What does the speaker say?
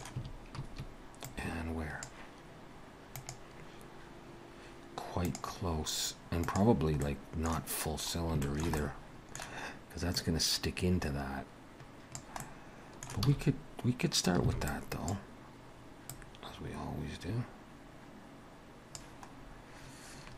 And where? Quite close, and probably like not full cylinder either, because that's going to stick into that. But we could start with that though, as we always do.